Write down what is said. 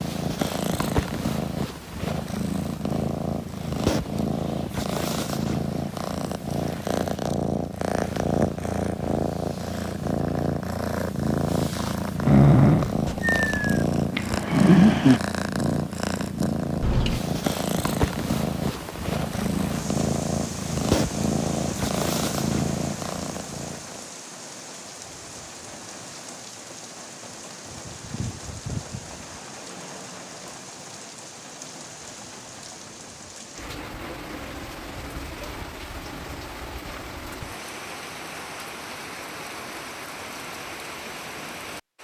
(no speech)